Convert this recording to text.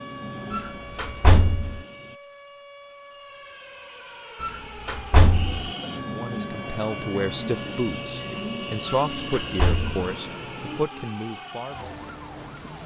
One is compelled to wear stiff boots. In soft footgear, of course, the foot can move far better.